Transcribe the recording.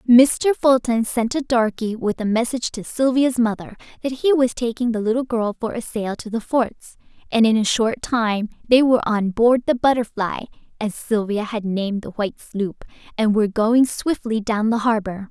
Mr. Fulton sent a darky with a message to Sylvia's mother that he was taking the little girl for a sail to the forts, and in a short time they were on board the Butterfly, as Sylvia had named the white sloop, and were going swiftly down the harbor.